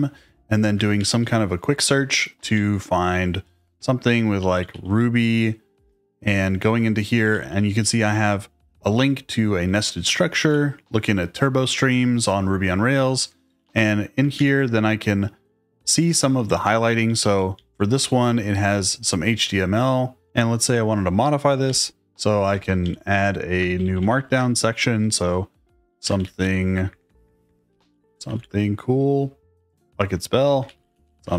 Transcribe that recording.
and then doing some kind of a quick search to find something with like Ruby, and going into here, and you can see I have a link to a nested structure, looking at turbo streams on Ruby on Rails. And in here, then I can see some of the highlighting. So for this one, it has some HTML, and let's say I wanted to modify this. So I can add a new markdown section. So something cool, I could spell